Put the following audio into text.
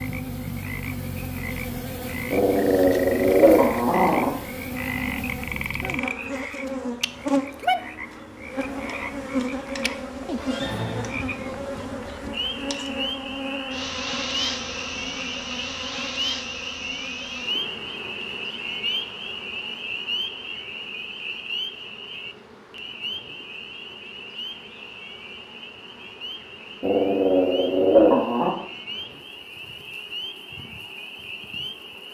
(no speech)